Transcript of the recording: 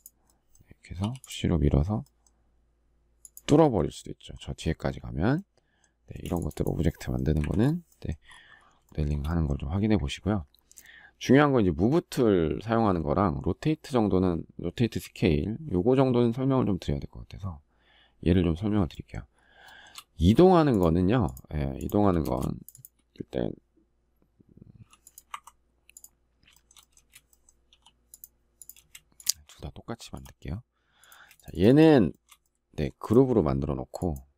이렇게 해서 푸시로 밀어서 뚫어버릴 수도 있죠. 저 뒤에까지 가면. 네, 이런 것들 오브젝트 만드는 거는 네, 모델링 하는 걸 좀 확인해 보시고요. 중요한 건 이제 무브 툴 사용하는 거랑 로테이트 정도는, 로테이트 스케일, 요거 정도는 설명을 좀 드려야 될 것 같아서 얘를 좀 설명을 드릴게요. 이동하는 거는요, 예, 이동하는 건 일단 둘 다 똑같이 만들게요. 자, 얘는 네, 그룹으로 만들어 놓고,